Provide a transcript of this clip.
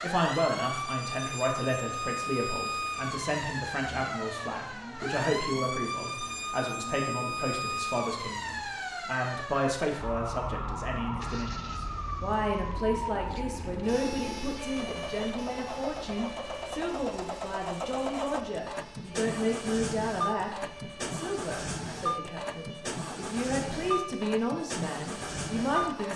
If I am well enough, I intend to write a letter to Prince Leopold, and to send him the French Admiral's flag, which I hope he will approve of, as it was taken on the coast of his father's kingdom, and by as faithful a subject as any in his dominions. Why, in a place like this, where nobody puts in but gentlemen of fortune, Silver will fly the Jolly Roger. Don't make no doubt of that. Silver, said the captain, if you had pleased to be an honest man, you might have been